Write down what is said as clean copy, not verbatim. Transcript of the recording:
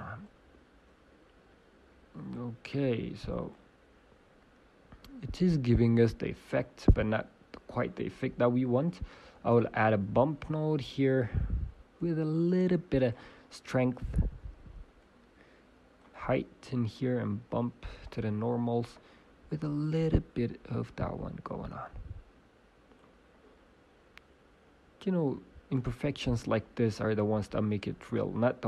Okay, so it is giving us the effect, but not quite the effect that we want. I will add a bump node here with a little bit of strength, height in here, and bump to the normals with a little bit of that one going on. You know, imperfections like this are the ones that make it real, not the